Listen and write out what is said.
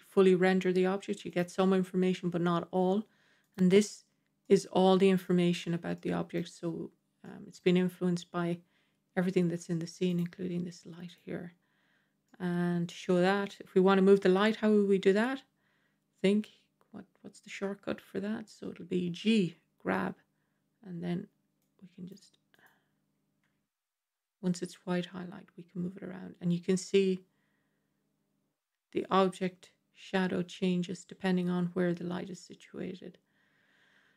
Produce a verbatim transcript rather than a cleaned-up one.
fully render the object. You get some information, but not all. And this is all the information about the object. So um, it's been influenced by everything that's in the scene, including this light here. And to show that, if we want to move the light, how will we do that? Think, what, what's the shortcut for that? So it'll be G, grab, and then we can just, once it's white highlight, we can move it around. And you can see the object shadow changes depending on where the light is situated.